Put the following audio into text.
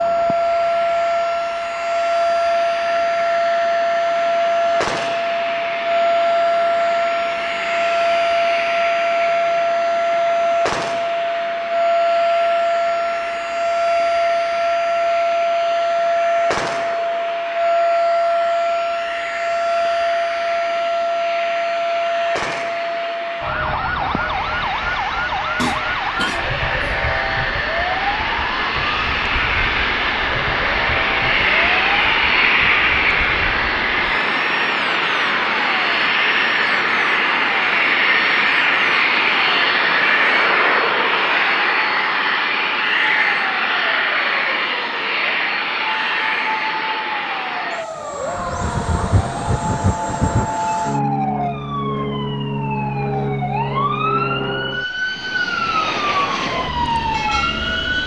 (no speech)